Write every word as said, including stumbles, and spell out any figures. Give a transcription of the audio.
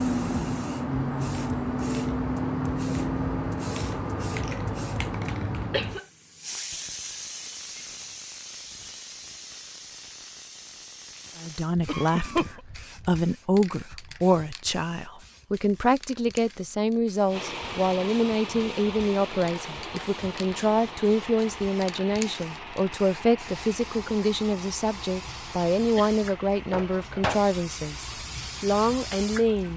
Sardonic laughter of an ogre or a child. We can practically get the same results while eliminating even the operator if we can contrive to influence the imagination or to affect the physical condition of the subject by any one of a great number of contrivances. Long and lean,